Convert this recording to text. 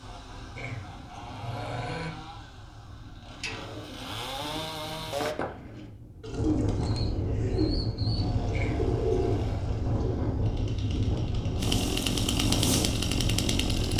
(no speech)